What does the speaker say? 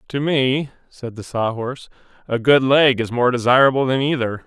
"To me," said the Sawhorse, "a good leg is more desirable than either."